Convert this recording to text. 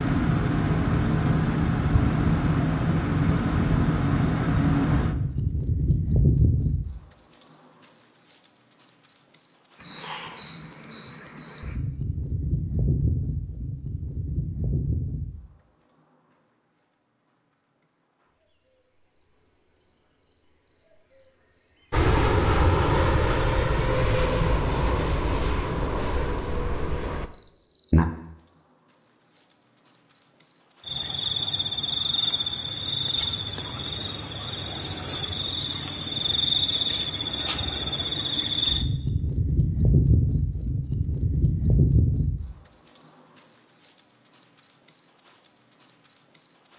(no speech)